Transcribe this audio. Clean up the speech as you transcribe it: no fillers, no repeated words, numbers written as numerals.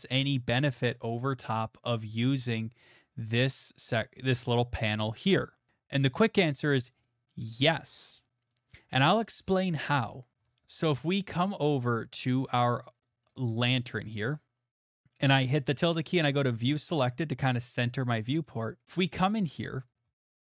any benefit over top of using this little panel here? And the quick answer is yes. And I'll explain how. So if we come over to our lantern here, and I hit the tilde key and I go to view selected to kind of center my viewport. If we come in here,